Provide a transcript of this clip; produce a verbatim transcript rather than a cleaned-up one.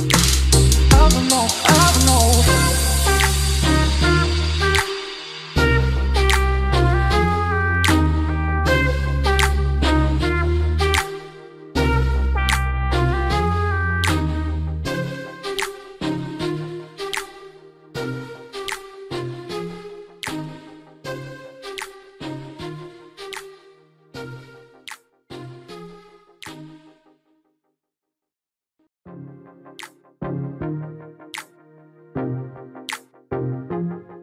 I don't know, I don't know.